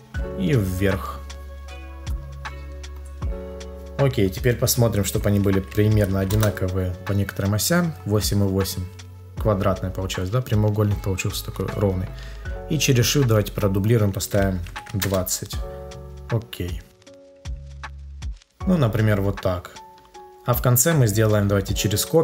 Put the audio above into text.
И вверх. Окей, теперь посмотрим, чтобы они были примерно одинаковые по некоторым осям. 8 и 8. Квадратная получилась, да? Прямоугольник получился такой ровный. И через Shift давайте продублируем, поставим 20. Окей. Ну, например, вот так. А в конце мы сделаем, давайте через Copy.